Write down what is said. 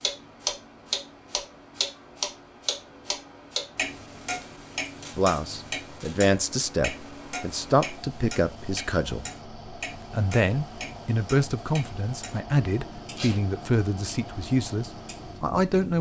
Blouse advanced a step and stopped to pick up his cudgel. And then, in a burst of confidence, I added, feeling that further deceit was useless, I don't know